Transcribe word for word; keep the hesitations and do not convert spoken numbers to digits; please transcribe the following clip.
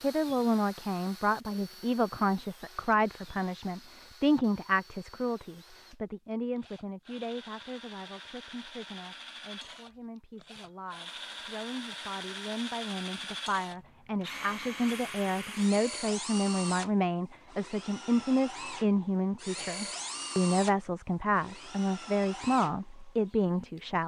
Hither Lolonois came, brought by his evil conscience that cried for punishment, thinking to act his cruelties, but the Indians within a few days after his arrival took him prisoner and tore him in pieces alive, throwing his body limb by limb into the fire and his ashes into the air that no trace or memory might remain of such an infamous, inhuman creature. No vessels can pass unless very small, it being too shallow.